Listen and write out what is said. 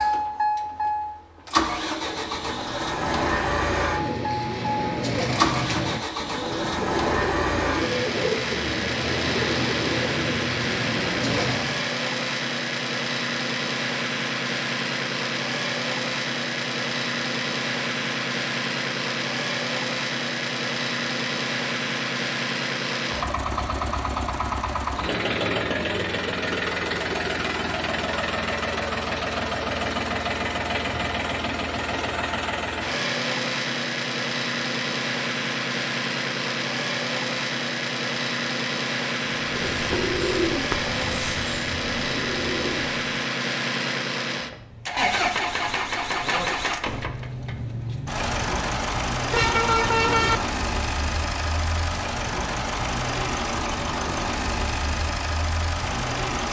(no speech)